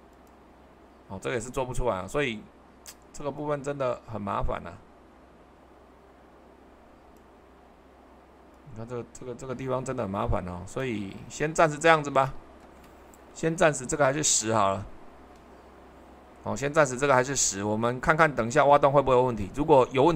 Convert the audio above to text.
哦，这个也是做不出来啊，所以这个部分真的很麻烦啊。你看这个地方真的很麻烦哦，所以先暂时这样子吧，先暂时这个还是10好了。哦，先暂时这个还是10，我们看看等一下挖洞会不会有问题，如果有问题。